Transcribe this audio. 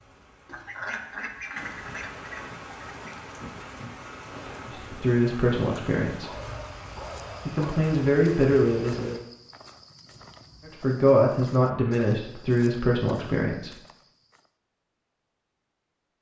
through this personal experience. He complains very bitterly of this. For Goethe has not diminished through this personal experience.